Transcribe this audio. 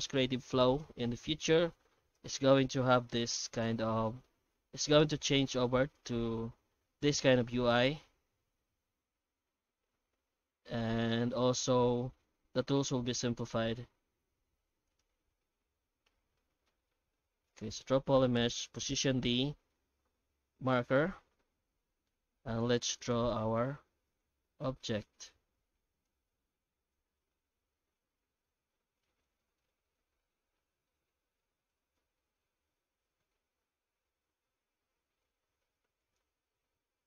Creative Flow in the future is going to have this kind of, it's going to change over to this kind of UI, and also the tools will be simplified. Okay, so draw polymesh, position the marker, and let's draw our object.